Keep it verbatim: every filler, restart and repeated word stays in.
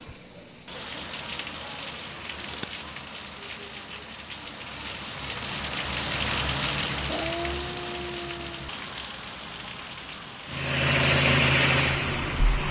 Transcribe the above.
(no speech)